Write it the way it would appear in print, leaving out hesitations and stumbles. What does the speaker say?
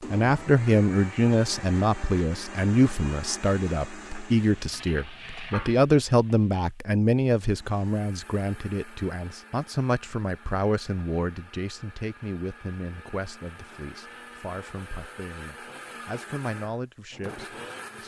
And after him Erginus and Nauplius and Euphemus started up, eager to steer. But the others held them back, and many of his comrades granted it to Anson. Not so much for my prowess in war did Jason take me with him in quest of the fleece, far from Parthenia. As for my knowledge of ships,